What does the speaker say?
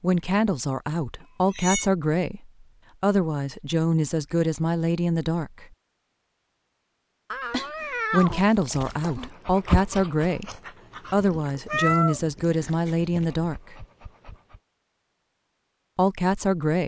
When candles are out, all cats are grey. Otherwise, Joan is as good as my lady in the dark. When candles are out, all cats are grey. Otherwise, Joan is as good as my lady in the dark. All cats are grey.